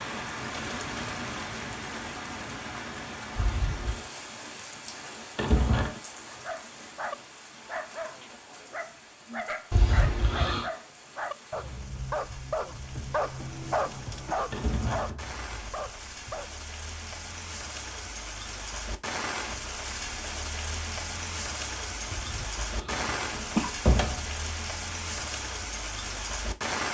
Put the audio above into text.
(no speech)